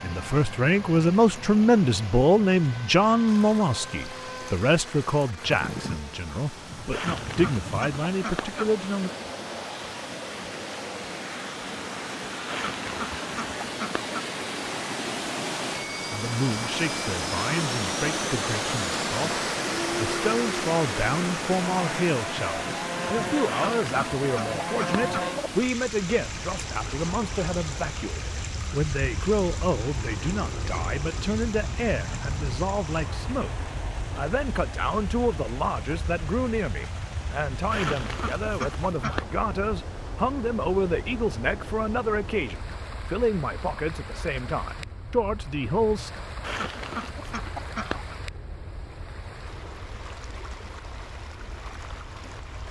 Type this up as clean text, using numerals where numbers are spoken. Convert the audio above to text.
In the first rank was a most tremendous bull named John Mowosky. The rest were called Jacks in general, but not dignified by any particular denomination. The moon shakes their vines and breaks the grapes in the stalk. The stones fall down and form our hail showers. A few hours after we were more fortunate, we met again just after the monster had evacuated. When they grow old, they do not die, but turn into air and dissolve like smoke. I then cut down 2 of the largest that grew near me, and tying them together with one of my garters, hung them over the eagle's neck for another occasion, filling my pockets at the same time. Short, the whole